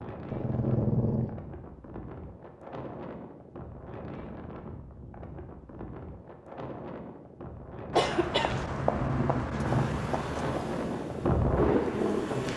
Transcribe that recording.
(no speech)